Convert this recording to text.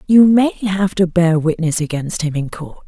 You may have to bear witness against him in court.